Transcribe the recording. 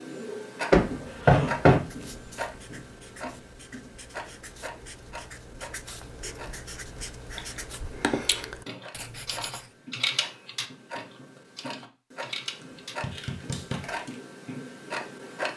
(no speech)